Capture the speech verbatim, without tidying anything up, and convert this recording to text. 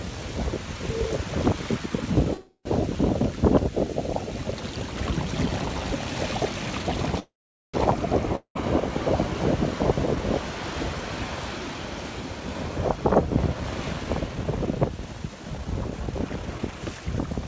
(no speech)